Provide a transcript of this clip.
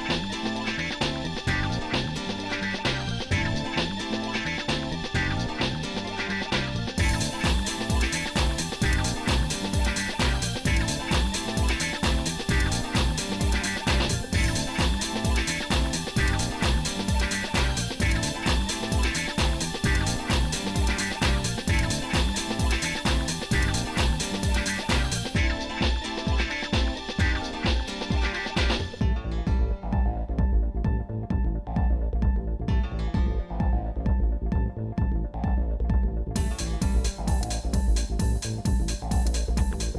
(no speech)